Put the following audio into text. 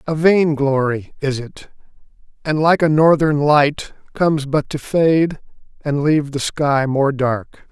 A vain glory is it, and like a northern light comes but to fade and leave the sky more dark.